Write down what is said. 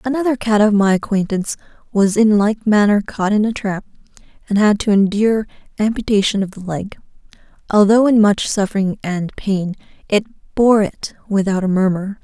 Another cat of my acquaintance was in like manner caught in a trap, and had to endure amputation of the leg. Although in much suffering and pain, it bore it without a murmur.